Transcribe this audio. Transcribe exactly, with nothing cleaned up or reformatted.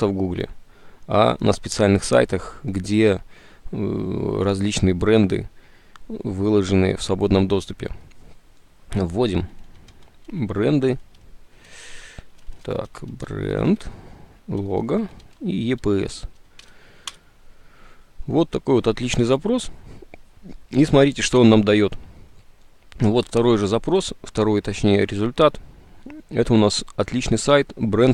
просто в Гугле, а на специальных сайтах, где различные бренды выложены в свободном доступе. Вводим бренды. Так, бренд, лого и и пи эс. Вот такой вот отличный запрос. И смотрите, что он нам дает. Вот второй же запрос, второй, точнее, результат. Это у нас отличный сайт бренд